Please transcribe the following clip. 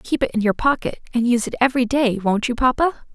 Keep it in your pocket and use it every day, won't you, Papa?